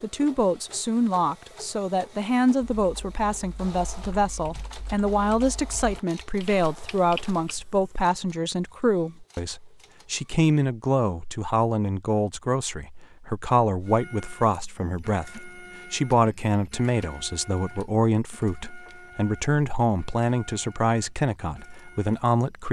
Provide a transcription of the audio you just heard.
The two boats soon locked, so that the hands of the boats were passing from vessel to vessel, and the wildest excitement prevailed throughout amongst both passengers and crew. She came in a glow to Howland and Gold's grocery, her collar white with frost from her breath. She bought a can of tomatoes as though it were Orient fruit, and returned home planning to surprise Kennicott with an omelet